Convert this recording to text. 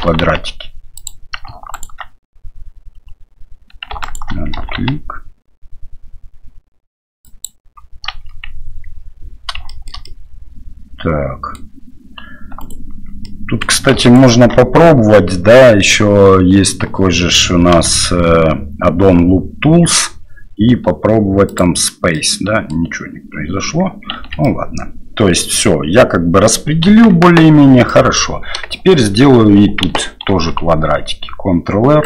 квадратики. Клик. Так. Тут, кстати, можно попробовать, да, еще есть такой же у нас add-on Loop Tools, и попробовать там Space, да, ничего не произошло. Ну ладно. То есть все, я как бы распределил более-менее хорошо. Теперь сделаю и тут тоже квадратики. Ctrl-R.